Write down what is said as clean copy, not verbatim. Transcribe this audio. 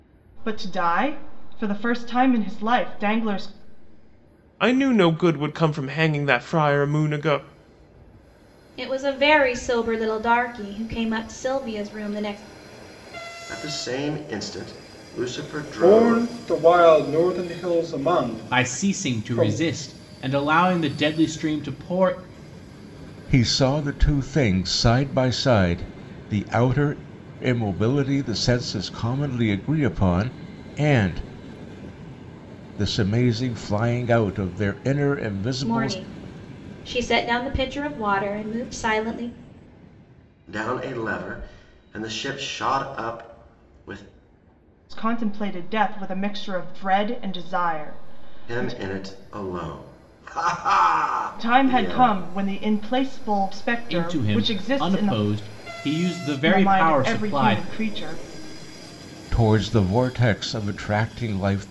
But to die? For the first time in his life, Danglars... I knew no good would come from hanging that friar a moon ago. It was a very sober little darky who came up to Sylvia's room the next... At the same instant, Lucifer drove... Born the wild northern hills among... By ceasing to resist and allowing the deadly stream to pour... He saw the two things side by side, the outer immobility the senses commonly agree upon, and this amazing flying out of their inner invisible... Morning. She set down the pitcher of water and moved silently down a lever, and the ship shot up with... Contemplated death with a mixture of dread and desire. Him in it alone. Ha ha! Time had come when the implacable spectre, into him, which exists unopposed, he used the very power supplied creature towards the vortex of attracting life